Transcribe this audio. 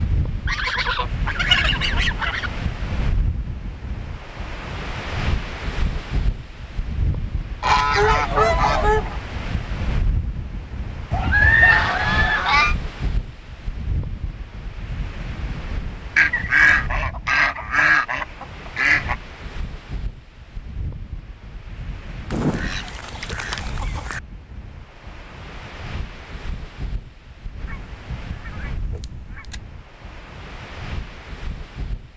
(no speech)